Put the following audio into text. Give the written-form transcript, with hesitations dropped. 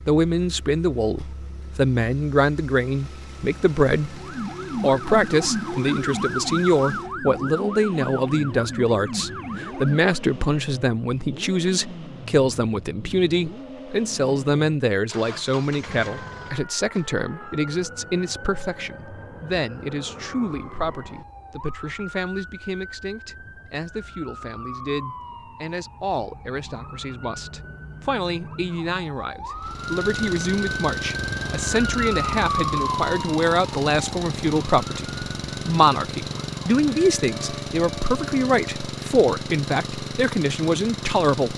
The women spin the wool, the men grind the grain, make the bread, or practice, in the interest of the seigneur, what little they know of the industrial arts. The master punishes them when he chooses, kills them with impunity, and sells them and theirs like so many cattle. At its second term, it exists in its perfection. Then it is truly property. The patrician families became extinct, as the feudal families did, and as all aristocracies must. Finally, 89 arrived. Liberty resumed its march. A century and a half had been required to wear out the last form of feudal property, monarchy. Doing these things, they were perfectly right, for, in fact, their condition was intolerable.